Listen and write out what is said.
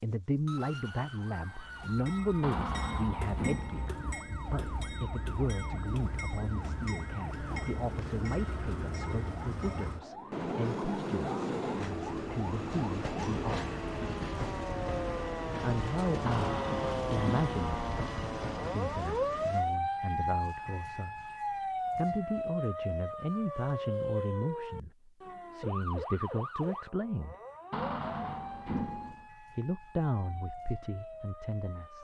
In the dim light of that lamp, none will notice we have headgear. But if it were to glint upon the steel cap, the officer might take us for visitors and question us as to who we are. And how unimaginable is that known and devout for such? And to the origin of any passion or emotion seems difficult to explain. He looked down with pity and tenderness